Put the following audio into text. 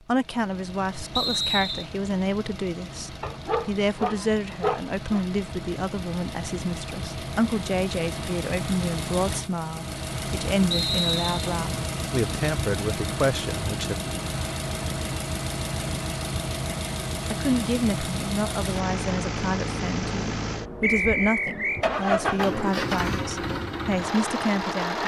On account of his wife's spotless character, he was unable to do this. He therefore deserted her and openly lived with the other woman as his mistress. Uncle JJ's appeared openly with a broad smile, which ended in a loud laugh. We have tampered with the question which had... I couldn't give Nicole, not otherwise than as a private friend to you. We divert nothing, unless for your private guidance. Case Mr. Camperdown.